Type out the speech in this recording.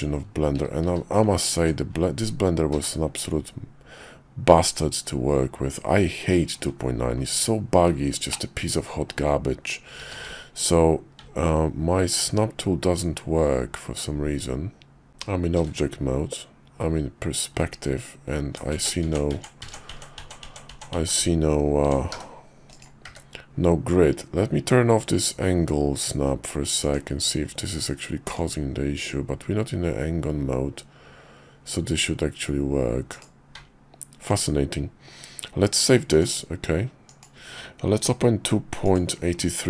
of Blender, and I must say this Blender was an absolute bastard to work with. I hate 2.9. It's so buggy, it's just a piece of hot garbage. So my snap tool doesn't work for some reason. I'm in object mode, I'm in perspective, and I see no grid. Let me turn off this angle snap for a sec and see if this is actually causing the issue, but we're not in the angle mode, so this should actually work. Fascinating. Let's save this, okay. Let's open 2.83.